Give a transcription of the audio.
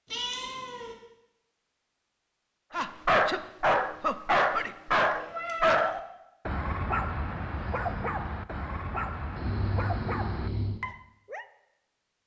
(no speech)